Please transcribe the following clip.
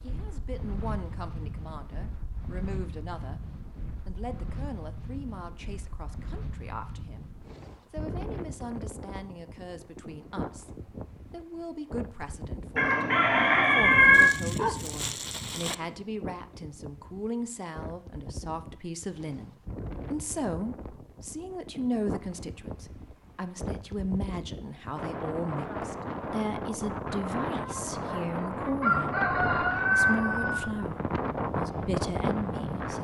He has bitten one company commander, removed another, and led the colonel a 3-mile chase across country after him. So if any misunderstanding occurs between us, there will be good precedent for it. Before he told the story, and it had to be wrapped in some cooling salve and a soft piece of linen. And so, seeing that you know the constituents, I must let you imagine how they all mixed. There is a device here in the corner. A small red flower. As bitter enemy